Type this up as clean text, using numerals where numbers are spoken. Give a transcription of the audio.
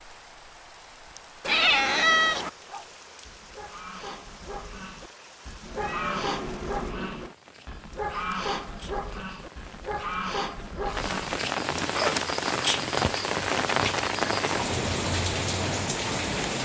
(no speech)